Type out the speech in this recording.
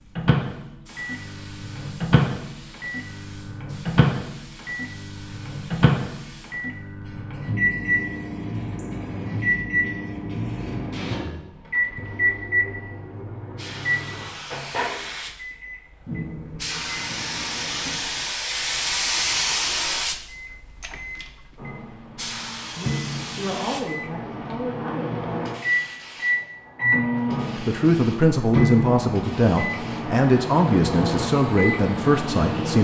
You are always right all the time. The truth of the principle is impossible to doubt, and its obviousness is so great that at first sight it seems